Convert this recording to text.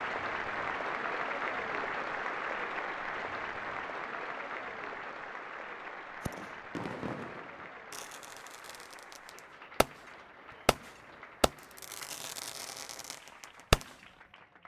(no speech)